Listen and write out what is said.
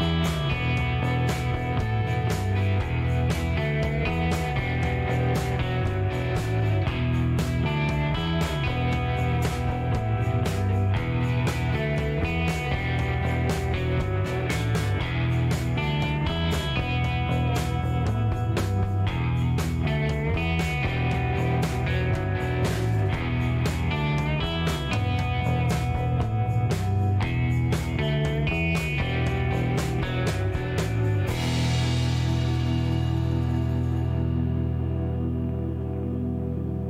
(no speech)